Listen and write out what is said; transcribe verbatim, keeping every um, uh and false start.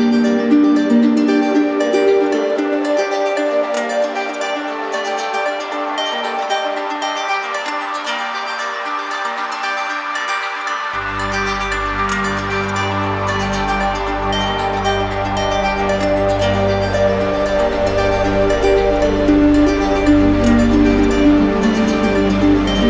(no speech)